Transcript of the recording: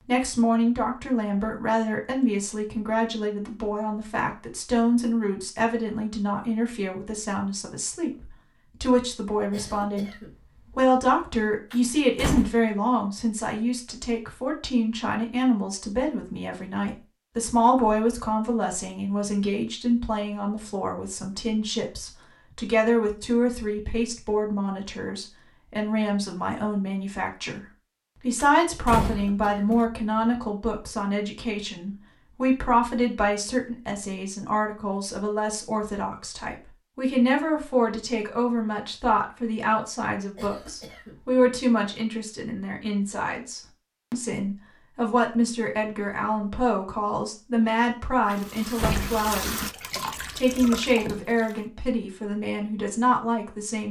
Next morning Dr. Lambert rather enviously congratulated the boy on the fact that stones and roots evidently did not interfere with the soundness of his sleep, to which the boy responded, "Well, doctor, you see it isn't very long since I used to take 14 china animals to bed with me every night." The small boy was convalescing and was engaged in playing on the floor with some tin chips, together with 2 or 3 pasteboard monitors and rams of my own manufacture. Besides profiting by the more canonical books on education, we profited by certain essays and articles of a less orthodox type. We could never afford to take overmuch thought for the outsides of books. We were too much interested in their insides. Of what Mr. Edgar Allan Poe calls the mad pride of intellectuality, taking the shape of arrogant pity for the man who does not like the same